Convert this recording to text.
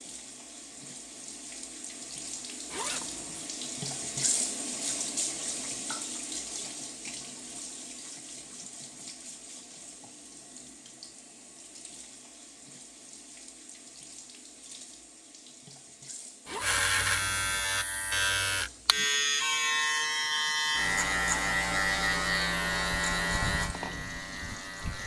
(no speech)